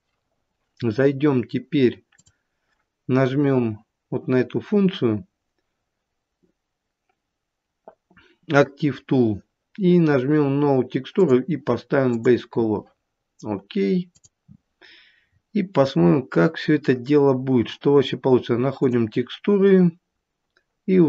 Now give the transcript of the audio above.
Зайдем теперь, нажмем вот на эту функцию Active Tool и нажмем новую текстуру и поставим Base Color. Окей. И посмотрим, как все это дело будет, что вообще получится. Находим текстуры и